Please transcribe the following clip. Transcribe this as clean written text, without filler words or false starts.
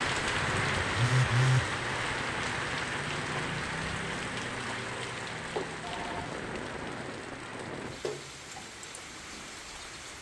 (no speech)